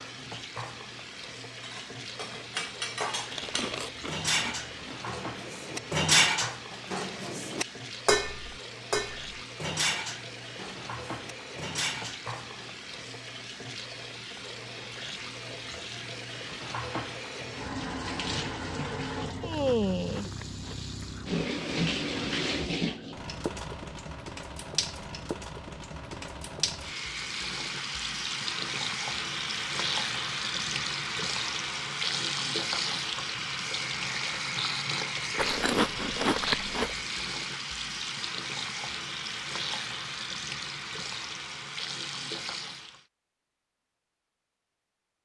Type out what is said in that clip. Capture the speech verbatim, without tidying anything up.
(no speech)